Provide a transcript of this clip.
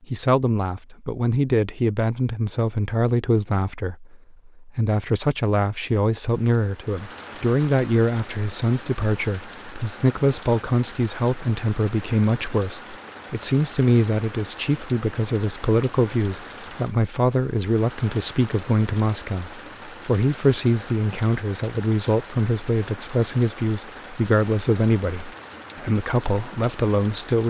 He seldom laughed, but when he did, he abandoned himself entirely to his laughter, and after such a laugh she always felt nearer to him. During that year after his son's departure, Prince Nicholas Bolkonsky's health and temper became much worse. It seems to me that it is chiefly because of his political views that my father is reluctant to speak of going to Moscow, for he foresees the encounters that would result from his way of expressing his views regardless of anybody, and the couple, left alone, still